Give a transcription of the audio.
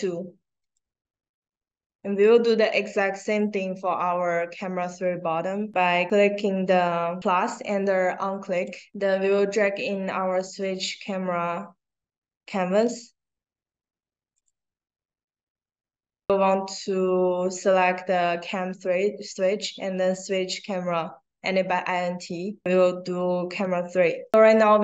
2. And we will do the exact same thing for our camera 3 bottom by clicking the plus and the unclick. Then we will drag in our switch camera canvas. We want to select the cam 3 switch and then switch camera, and by INT. We will do camera 3. So right now